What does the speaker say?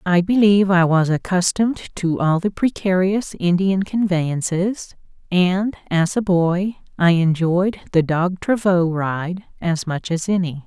I believe I was accustomed to all the precarious Indian conveyances, and as a boy I enjoyed the dog travaux ride as much as any.